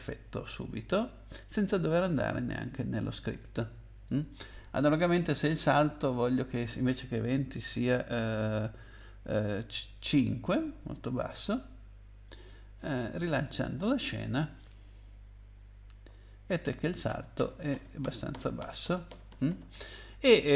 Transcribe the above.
effetto subito, senza dover andare neanche nello script. Analogamente, se il salto voglio che invece che 20 sia 5, molto basso, rilanciando la scena, vedete che il salto è abbastanza basso. E